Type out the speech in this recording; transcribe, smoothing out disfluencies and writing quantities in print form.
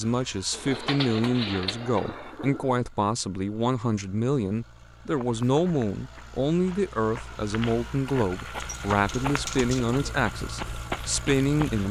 as much as 50 million years ago, and quite possibly 100 million, there was no moon, only the Earth as a molten globe, rapidly spinning on its axis, spinning in